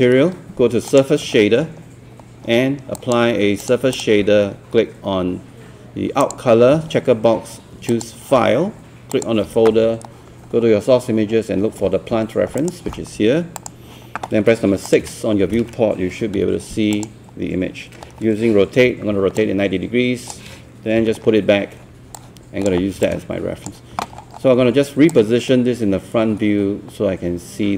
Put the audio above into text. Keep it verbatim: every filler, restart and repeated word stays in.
material, go to surface shader and apply a surface shader. Click on the out color checker box, choose file, click on the folder, go to your source images and look for the plant reference, which is here. Then press number six on your viewport. You should be able to see the image. Using rotate, I'm going to rotate it ninety degrees, then just put it back. I'm going to use that as my reference. So I'm going to just reposition this in the front view so I can see